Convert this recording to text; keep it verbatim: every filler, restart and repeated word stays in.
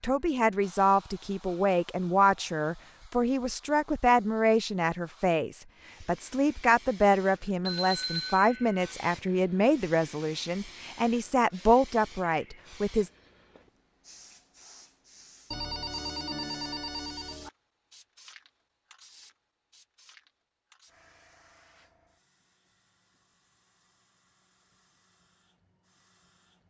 Toby had resolved to keep awake and watch her, for he was struck with admiration at her face, but sleep got the better of him in less than five minutes after he had made the resolution, and he sat bolt upright, with his